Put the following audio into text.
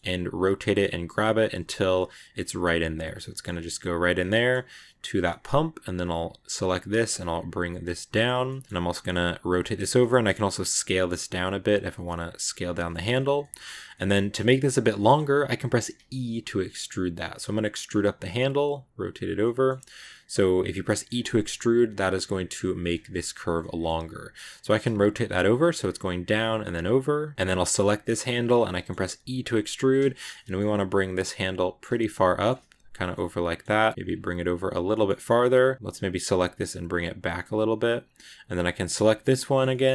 and rotate it and grab it until it's right in there. So it's going to just go right in there to that pump, and then I'll select this and I'll bring this down, and I'm also going to rotate this over, and I can also scale this down a bit if I want to scale down the handle. And then to make this a bit longer, I can press E to extrude that. So I'm going to extrude up the handle, rotate it over. So if you press E to extrude, that is going to make this curve longer. So I can rotate that over, so it's going down and then over, and then I'll select this handle and I can press E to extrude, and we want to bring this handle pretty far up, kind of over like that. Maybe bring it over a little bit farther. Let's maybe select this and bring it back a little bit. And then I can select this one again